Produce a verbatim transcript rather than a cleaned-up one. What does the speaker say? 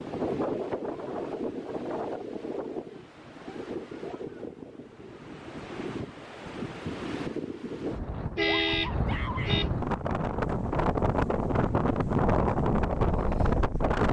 (no speech)